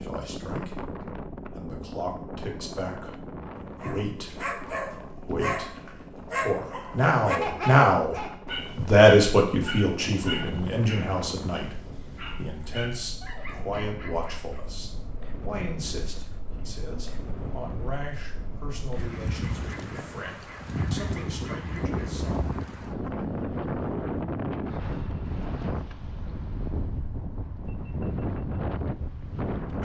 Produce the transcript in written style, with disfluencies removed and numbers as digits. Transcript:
till I strike, and the clock ticks back. Wait, 4. Now! That is what you feel chiefly in the engine house at night. The intense, quiet watchfulness. Why insist, he says, on rash personal relations with your friend, something stranger to the sun?